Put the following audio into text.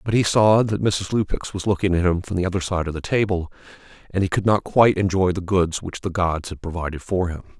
But he saw that Mrs. Lupex was looking at him from the other side of the table, and he could not quite enjoy the goods which the gods had provided for him.